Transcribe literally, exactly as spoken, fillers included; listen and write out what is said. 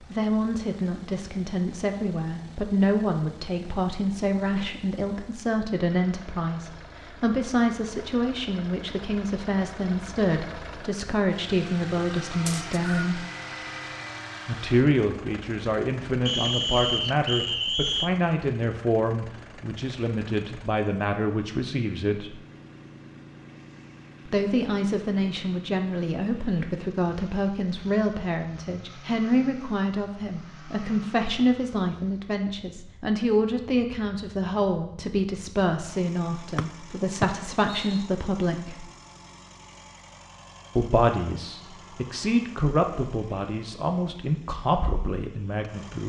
There wanted not discontents everywhere, but no one would take part in so rash and ill-concerted an enterprise, and besides the situation in which the king's affairs then stood, discouraged even the boldest and most daring. Material creatures are infinite on the part of matter, but finite in their form, which is limited by the matter which receives it. Though the eyes of the nation were generally opened with regard to Perkin's real parentage, Henry required of him a confession of his life and adventures, and he ordered the account of the whole to be dispersed soon after, for the satisfaction of the public. Bodies exceed corruptible bodies almost incomparably in magnitude.